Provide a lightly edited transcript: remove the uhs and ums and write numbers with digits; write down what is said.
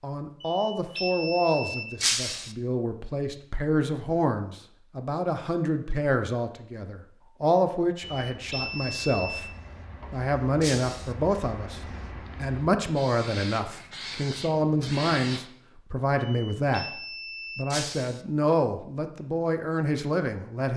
On all the four walls of this vestibule were placed pairs of horns, about 100 pairs altogether, all of which I had shot myself. I have money enough for both of us, and much more than enough. King Solomon's mines provided me with that. But I said, no, let the boy earn his living. Let